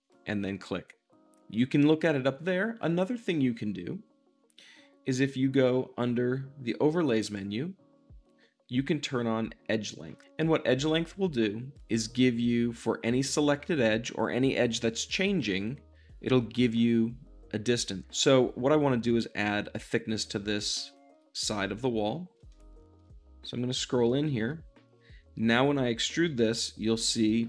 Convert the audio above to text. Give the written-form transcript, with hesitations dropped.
and then click. You can look at it up there. Another thing you can do is if you go under the overlays menu, you can turn on edge length. And what edge length will do is give you, for any selected edge or any edge that's changing, it'll give you a distance. So what I want to do is add a thickness to this side of the wall. So I'm going to scroll in here. Now when I extrude this, you'll see